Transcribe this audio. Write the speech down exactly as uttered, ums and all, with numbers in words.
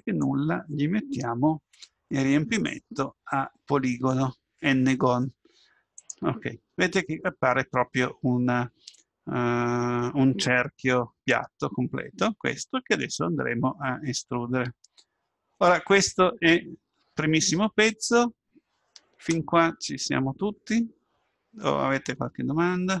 che nulla, gli mettiamo il riempimento a poligono N-gon. Ok, vedete che appare proprio una, uh, un cerchio piatto completo, questo che adesso andremo a estrudere. Ora, questo è il primissimo pezzo, fin qua ci siamo tutti, o avete qualche domanda?